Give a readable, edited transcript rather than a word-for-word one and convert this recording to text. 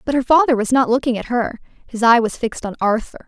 But her father was not looking at her. His eye was fixed on Arthur.